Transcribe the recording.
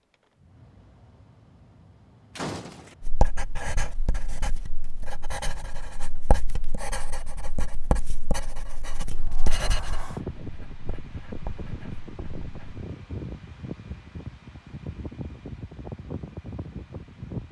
(no speech)